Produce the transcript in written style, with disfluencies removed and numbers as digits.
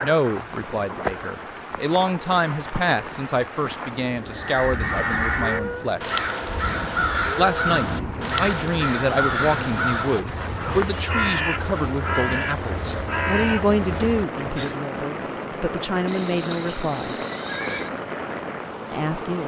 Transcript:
"No," replied the baker. "A long time has passed since I first began to scour this oven with my own flesh. Last night, I dreamed that I was walking in a wood, where the trees were covered with golden apples." "What are you going to do?" repeated Wilbur, but the Chinaman made no reply. Asking